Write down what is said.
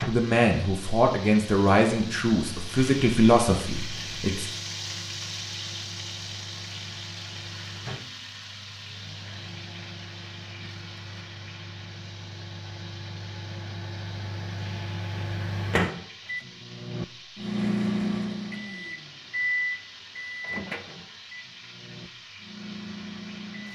to the man who fought against the rising truths of physical philosophy.